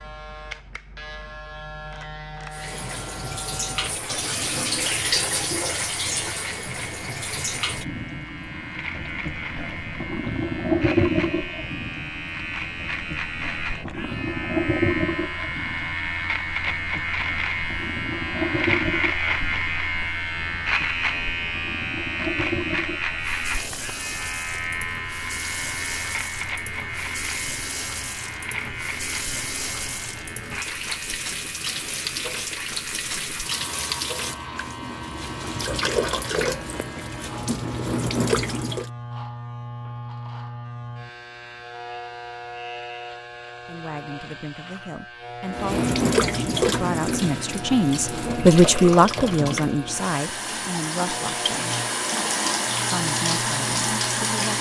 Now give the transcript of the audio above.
Wagon to the brink of the hill, and following the directions, we brought out some extra chains, with which we locked the wheels on each side, and then rough locked them. On the north side,